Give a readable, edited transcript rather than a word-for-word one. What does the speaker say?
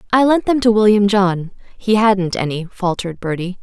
"I lent them to William John. He hadn't any," faltered Bertie.